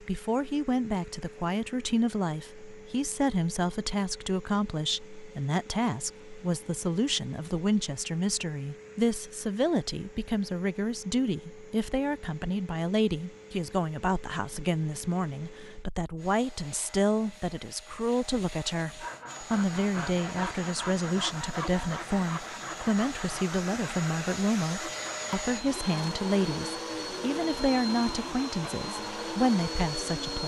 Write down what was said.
Before he went back to the quiet routine of life, he set himself a task to accomplish, and that task was the solution of the Winchester mystery. This civility becomes a rigorous duty if they are accompanied by a lady. He is going about the house again this morning, but that white and still that it is cruel to look at her. On the very day after this resolution took a definite form, Clement received a letter from Margaret Wilmot. Offer his hand to ladies, even if they are not acquaintances, when they pass such a place.